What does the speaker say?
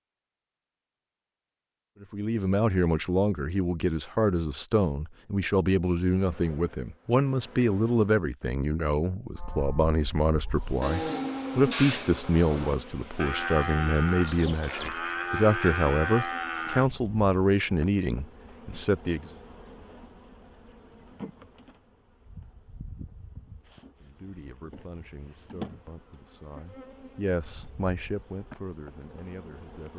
But if we leave him out here much longer, he will get as hard as a stone, and we shall be able to do nothing with him." "One must be a little of everything, you know," was Clawbonny's modest reply. What a feast this meal was to the poor starving men may be imagined. The doctor, however, counseled moderation in eating, and set the duty of replenishing the stove with a sigh. "Yes, my ship went further than any other has ever